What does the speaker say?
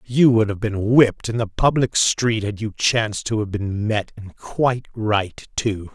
You would have been whipped in the public street had you chanced to have been met, and quite right, too.